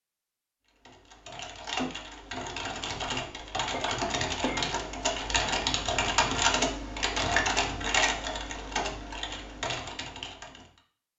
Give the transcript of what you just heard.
(no speech)